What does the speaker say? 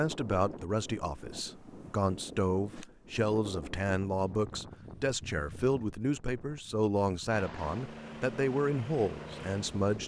Asked about the rusty office, gaunt stove, shelves of tan law books, desk chair filled with newspapers so long sat upon that they were in holes and smudged